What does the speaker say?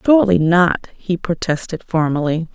Surely not, he protested formally.